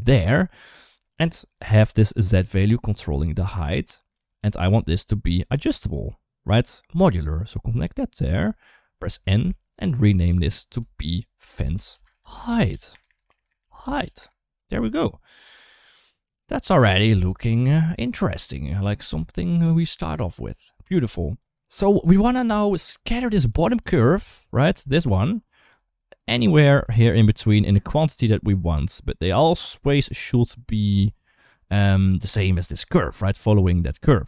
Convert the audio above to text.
there and have this Z value controlling the height. And I want this to be adjustable, right? Modular. So connect that there, press N and rename this to be fence height. There we go. That's already looking interesting, like something we start off with. Beautiful. So we want to now scatter this bottom curve, right? This one, anywhere here in between in the quantity that we want, but they always should be the same as this curve, right? Following that curve.